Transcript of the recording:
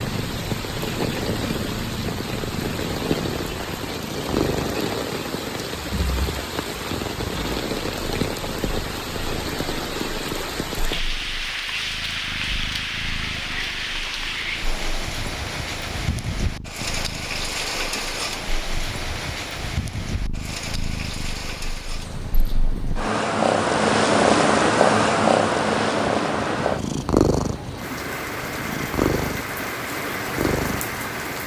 (no speech)